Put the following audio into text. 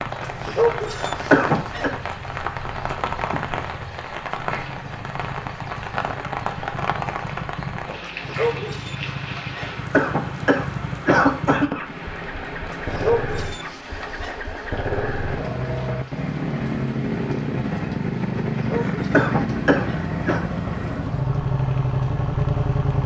(no speech)